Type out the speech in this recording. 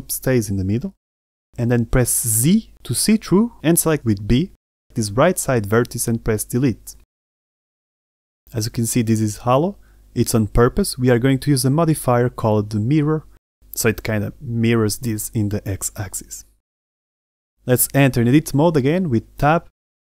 stays in the middle. And then press Z to see through and select with B this right side vertex and press delete. As you can see, this is hollow. It's on purpose. We are going to use a modifier called the mirror, so it kind of mirrors this in the x-axis. Let's enter in edit mode again with Tab,